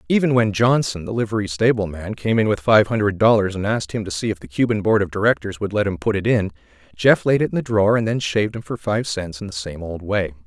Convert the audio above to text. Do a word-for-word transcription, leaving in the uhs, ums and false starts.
Even when Johnson, the livery stableman, came in with five hundred dollars and asked him to see if the Cuban board of directors would let him put it in, Jeff laid it in the drawer and then shaved him for five cents in the same old way.